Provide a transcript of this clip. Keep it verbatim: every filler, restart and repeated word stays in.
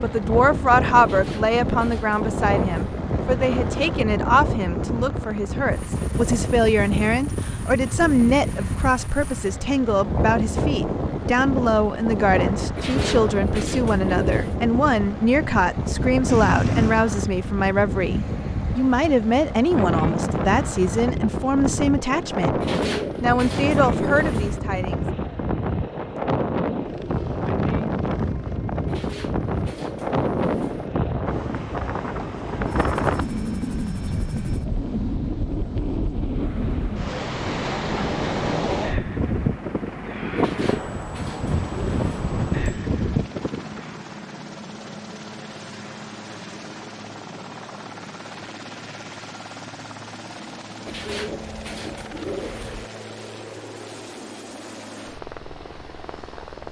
But the dwarf Rodhaberth lay upon the ground beside him, for they had taken it off him to look for his hurts. Was his failure inherent, or did some net of cross purposes tangle about his feet? Down below in the gardens, two children pursue one another, and one, near caught, screams aloud and rouses me from my reverie. You might have met anyone almost at that season and formed the same attachment. Now when Theodulf heard of these tidings,